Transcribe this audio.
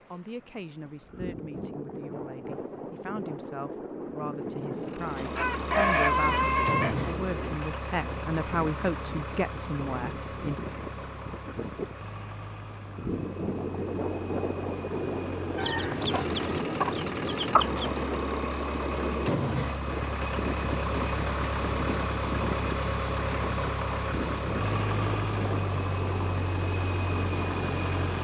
On the occasion of his third meeting with the young lady, he found himself, rather to his surprise, tender about his success in working with tech and of how he hoped to get somewhere in